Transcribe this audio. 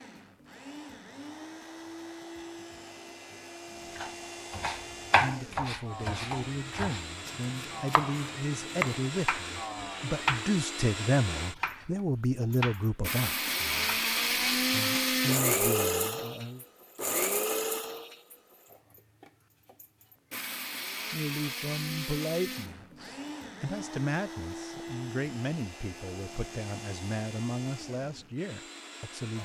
And 3 or 4 days later adjourned, and I believe his editor with me. But deuce take them all, there will be a little group of us. Merely from politeness. And as to madness, a great many people were put down as mad among us last year. Actually,